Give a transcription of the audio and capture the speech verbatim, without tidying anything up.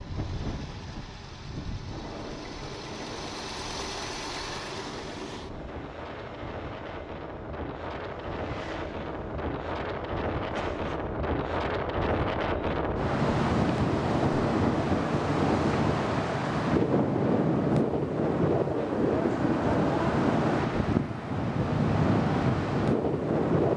(no speech)